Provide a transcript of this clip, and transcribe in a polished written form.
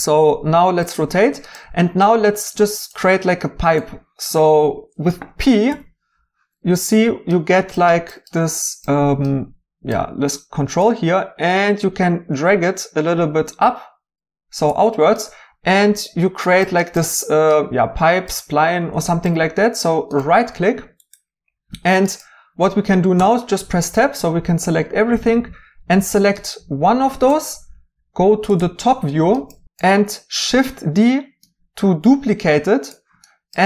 So now let's rotate, and now let's just create like a pipe. So with P, you see you get like this, this control here, and you can drag it a little bit up, so outwards, and you create like this, pipe, spline or something like that. So right click, and what we can do now is just press tab, so we can select everything and select one of those, go to the top view and Shift D to duplicate it.